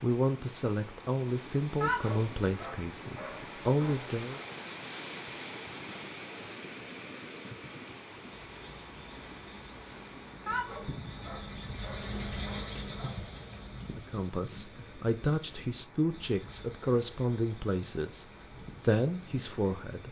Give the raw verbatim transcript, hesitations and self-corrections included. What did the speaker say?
We want to select only simple commonplace cases, only those. The compass. I touched his two cheeks at corresponding places, then his forehead.